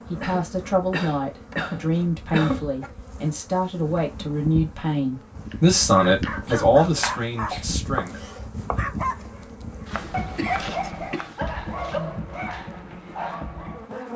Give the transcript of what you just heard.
He passed a troubled night, dreamed painfully, and started awake to renewed pain. This sonnet has all the strange strength